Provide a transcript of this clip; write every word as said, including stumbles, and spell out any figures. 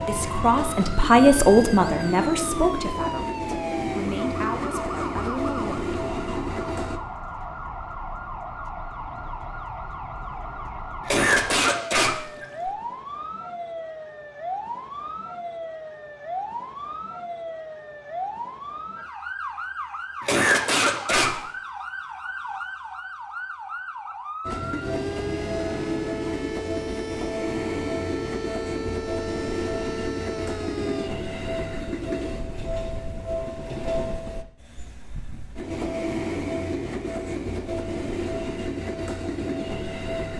This cross and pious old mother never spoke to Pharaoh, remained hours without uttering a word.